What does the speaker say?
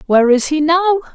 Where is he now?